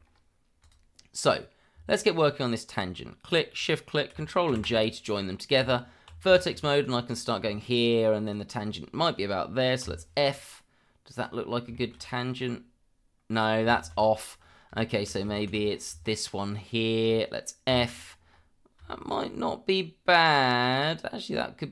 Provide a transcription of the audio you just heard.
So let's get working on this tangent. Click, shift click, Control and J to join them together. Vertex mode, and I can start going here, and then the tangent might be about there, so let's F. Does that look like a good tangent? No, that's off. Okay, so maybe it's this one here. Let's F. That might not be bad. Actually, that could